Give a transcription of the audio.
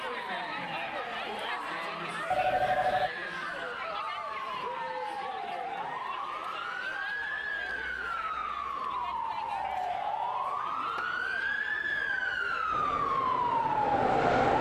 (no speech)